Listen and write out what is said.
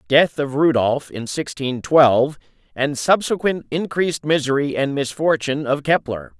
death of Rudolf in 1612, and subsequent increased misery and misfortune of Kepler.